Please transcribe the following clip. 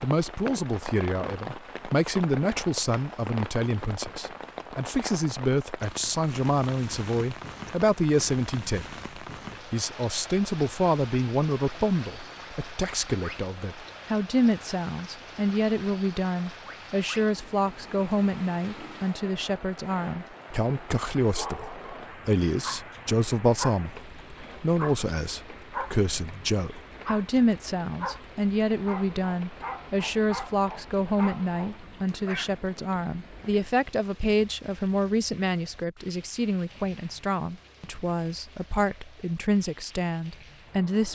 The most plausible theory, however, makes him the natural son of an Italian princess, and fixes his birth at San Germano in Savoy about the year 1710, his ostensible father being one Rotondo, a tax collector of that. How dim it sounds, and yet it will be done, as sure as flocks go home at night unto the shepherd's arm. Count Cagliostro, alias Joseph Balsamo, known also as Cursed Joe. How dim it sounds, and yet it will be done, as sure as flocks go home at night unto the shepherd's arm. The effect of a page of her more recent manuscript is exceedingly quaint and strong. 'Twas a part intrinsic stand, and this